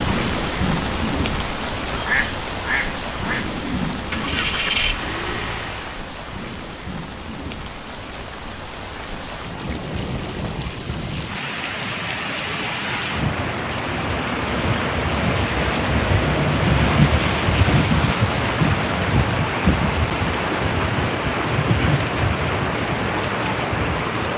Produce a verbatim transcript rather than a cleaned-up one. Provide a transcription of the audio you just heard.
(no speech)